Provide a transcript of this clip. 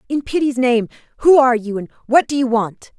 In pity's name, who are you and what do you want?